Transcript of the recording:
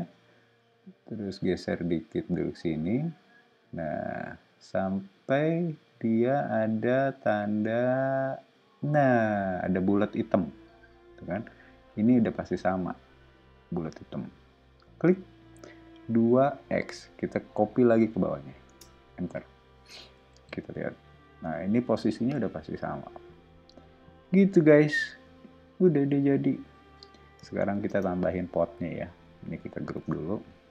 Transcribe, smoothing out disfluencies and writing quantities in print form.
terus geser dikit dulu sini. Nah, sampai dia ada tanda, nah ada bulat hitam, kan? Ini udah pasti sama, bulat hitam. Klik 2X, kita copy lagi ke bawahnya, enter. Kita lihat. Nah, ini posisinya udah pasti sama. Gitu guys, udah jadi. Sekarang kita tambahin potnya ya. Ini kita grup dulu.